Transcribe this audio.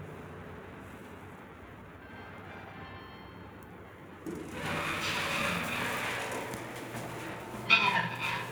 (no speech)